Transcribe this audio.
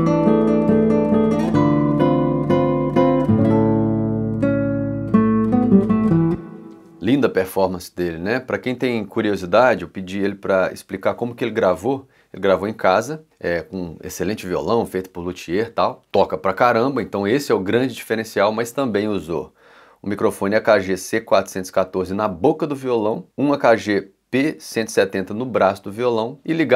Linda a performance dele, né? Para quem tem curiosidade, eu pedi ele para explicar como que ele gravou. Ele gravou em casa, com um excelente violão, feito por luthier e tal. Toca pra caramba, então esse é o grande diferencial, mas também usou o microfone AKG C414 na boca do violão, um AKG P170 no braço do violão e ligado